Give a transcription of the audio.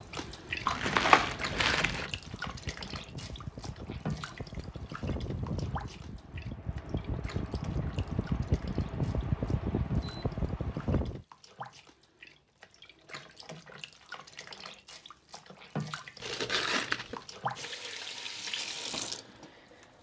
(no speech)